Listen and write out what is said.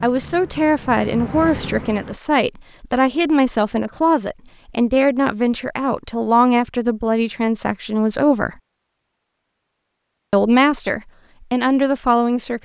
I was so terrified and horror-stricken at the sight that I hid myself in a closet and dared not venture out till long after the bloody transaction was over. Old master, and under the following circumstances,